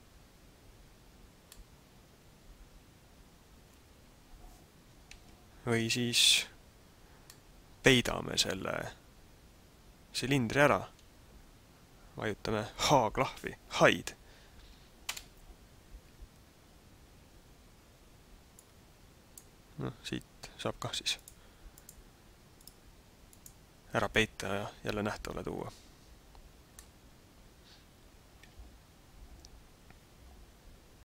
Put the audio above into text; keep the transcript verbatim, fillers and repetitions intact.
või siis peidame selle silindri ära. Vajutame H-klahvi, hide. No, siit saab kah siis ära peita ja jälle nähtavale tuua.